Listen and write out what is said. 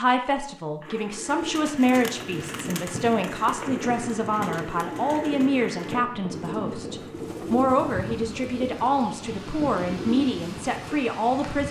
high festival, giving sumptuous marriage feasts and bestowing costly dresses of honor upon all the emirs and captains of the host. Moreover, he distributed alms to the poor and needy and set free all the prisoners